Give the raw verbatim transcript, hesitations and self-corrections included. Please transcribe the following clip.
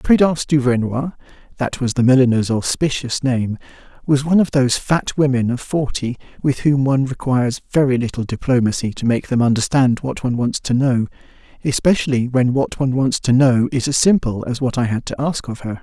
Prudence Duvernois, that was the milliner's auspicious name, was one of those fat women of forty with whom one requires very little diplomacy to make them understand what one wants to know, especially when what one wants to know is as simple as what I had to ask of her.